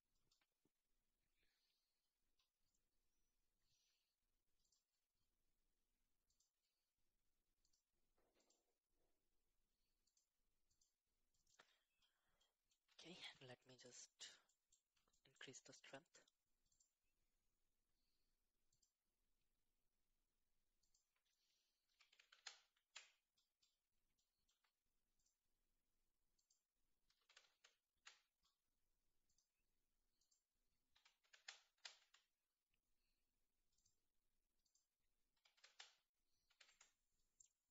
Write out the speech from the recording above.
Okay, let me just increase the strength.